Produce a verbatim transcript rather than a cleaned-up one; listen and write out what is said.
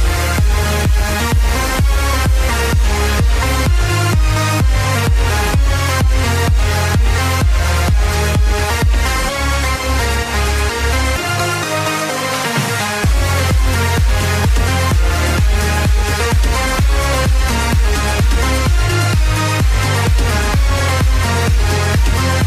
(no speech)